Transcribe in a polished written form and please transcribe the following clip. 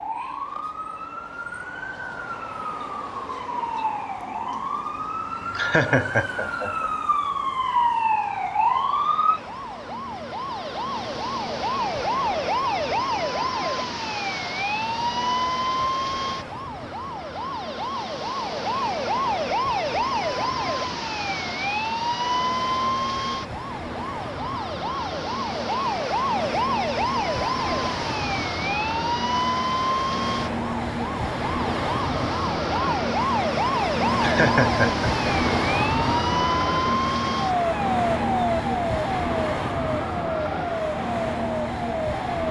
(no speech)